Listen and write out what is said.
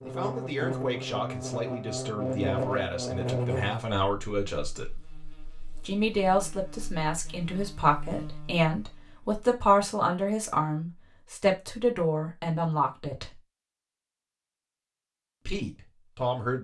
They found that the earthquake shock had slightly disturbed the apparatus, and it took them half an hour to adjust it. Jimmie Dale slipped his mask into his pocket and, with the parcel under his arm, stepped to the door and unlocked it. Pete, Tom heard